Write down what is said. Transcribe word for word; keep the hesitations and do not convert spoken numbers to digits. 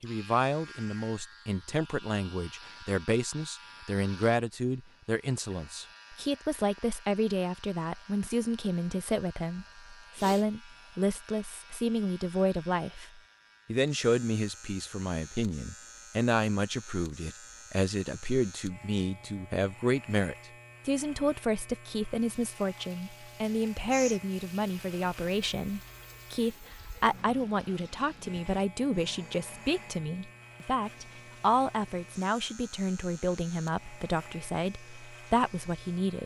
He reviled in the most intemperate language their baseness, their ingratitude, their insolence. Keith was like this every day after that when Susan came in to sit with him, silent, listless, seemingly devoid of life. He then showed me his piece for my opinion, and I much approved it, as it appeared to me to have great merit. Susan told first of Keith and his misfortune, and the imperative need of money for the operation. Keith, I, I don't want you to talk to me, but I do wish you'd just speak to me. In fact, all efforts now should be turned toward building him up, the doctor said. That was what he needed.